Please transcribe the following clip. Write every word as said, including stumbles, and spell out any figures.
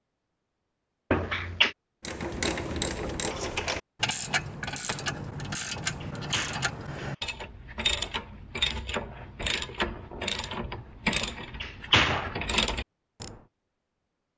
(no speech)